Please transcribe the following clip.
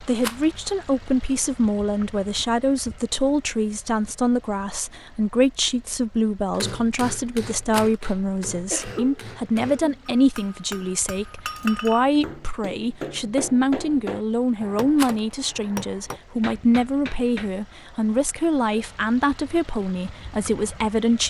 They had reached an open piece of moorland where the shadows of the tall trees danced on the grass and great sheets of bluebells contrasted with the starry primroses. He had never done anything for Julie's sake, and why, pray, should this mountain girl loan her own money to strangers who might never repay her and risk her life and that of her pony, as it was evident